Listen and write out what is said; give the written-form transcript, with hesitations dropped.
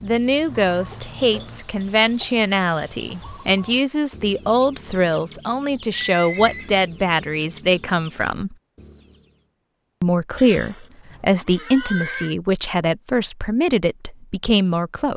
The new Ghost hates conventionality and uses the old thrills only to show what dead batteries they come from. More clear, as the intimacy which had at first permitted it became more close.